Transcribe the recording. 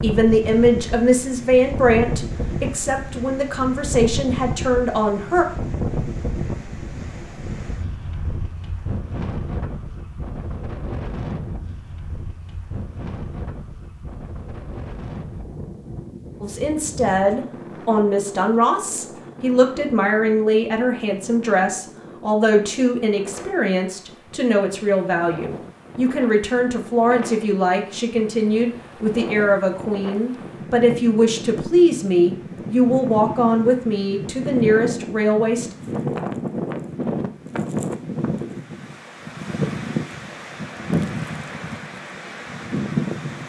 even the image of Mrs. Van Brandt, except when the conversation had turned on her. Instead, on Miss Dunross, he looked admiringly at her handsome dress, although too inexperienced to know its real value. "You can return to Florence if you like," she continued with the air of a queen, "but if you wish to please me, you will walk on with me to the nearest railway station."